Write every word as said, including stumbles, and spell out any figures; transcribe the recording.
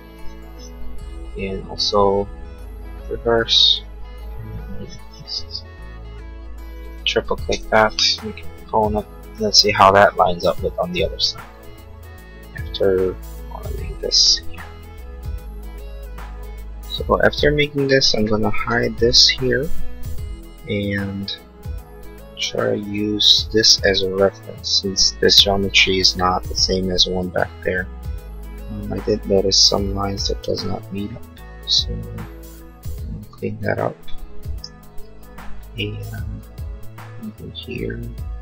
and also reverse. Just triple click that, make a component. Let's see how that lines up with on the other side. After make this here. So after making this, I'm gonna hide this here and try to use this as a reference, since this geometry is not the same as the one back there. Um, I did notice some lines that does not meet up, so I'll clean that up. And over here,